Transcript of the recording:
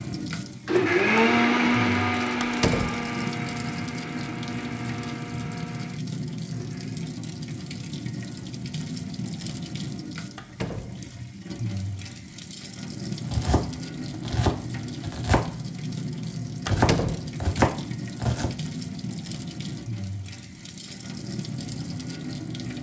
(no speech)